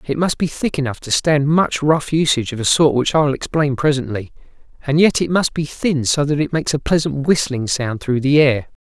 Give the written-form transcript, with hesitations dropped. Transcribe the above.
It must be thick enough to stand much rough usage of a sort which I'll explain presently, and yet it must be thin so that it makes a pleasant whistling sound through the air.